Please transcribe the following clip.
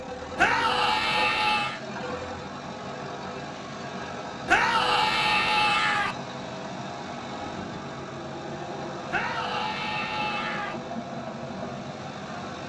(no speech)